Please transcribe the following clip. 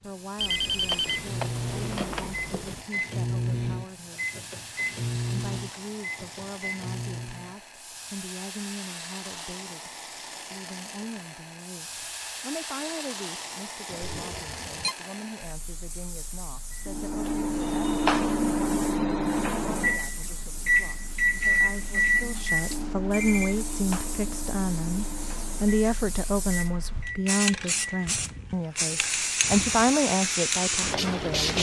For a while she lay still, holding it back the weakness that overpowered her. And by degrees the horrible nausea passed, and the agony in her head abated, leaving only relief. When they finally released Mr. Dave Robinson, the woman who answered Virginia's knock said that what she was at 6 o'clock. Her eyes were still shut, a leaden weight seemed fixed on them, and the effort to open them was beyond her strength. And she finally answered it by touching the veil.